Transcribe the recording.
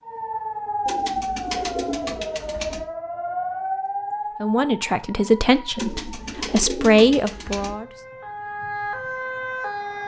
And one attracted his attention. A spray of broad